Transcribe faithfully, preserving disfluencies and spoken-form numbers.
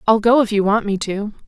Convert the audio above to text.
I'll go if you want me to.